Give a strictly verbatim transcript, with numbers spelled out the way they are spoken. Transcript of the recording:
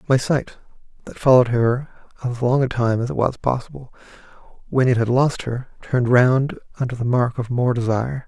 My sight, that followed her as long a time as it was possible, when it had lost her, turned round under the mark of more desire.